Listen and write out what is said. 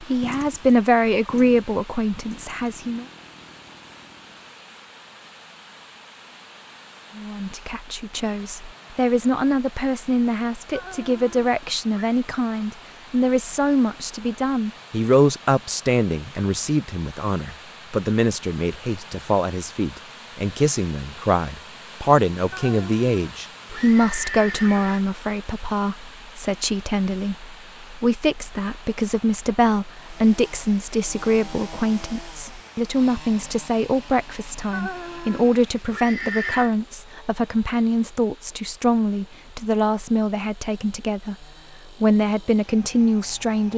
He has been a very agreeable acquaintance, has he not? One to catch who chose. There is not another person in the house fit to give a direction of any kind, and there is so much to be done. He rose up standing and received him with honor. But the minister made haste to fall at his feet, and kissing them, cried, "Pardon, O King of the age." "He must go tomorrow, I'm afraid, Papa," said she tenderly. "We fixed that because of Mr. Bell and Dixon's disagreeable acquaintance. Little nothings to say all breakfast time, in order to prevent the recurrence of her companion's thoughts too strongly to the last meal they had taken together, when there had been a continual strained